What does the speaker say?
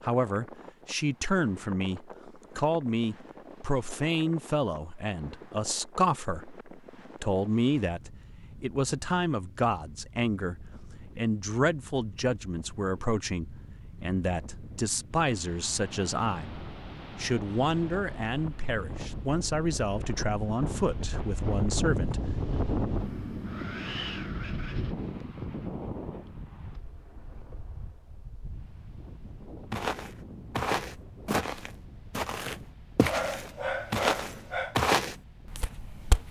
However, she turned from me, called me profane fellow and a scoffer, told me that it was a time of God's anger and dreadful judgments were approaching, and that despisers such as I should wander and perish. Once I resolved to travel on foot with one servant.